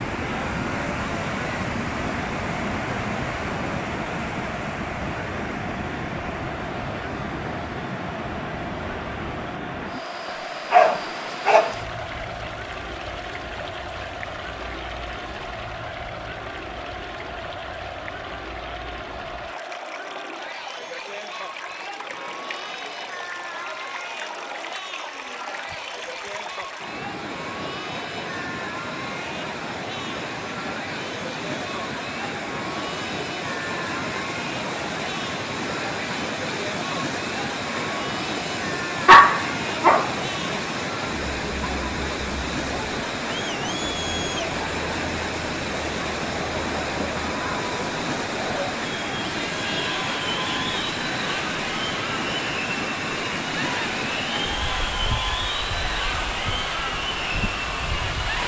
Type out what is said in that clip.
(no speech)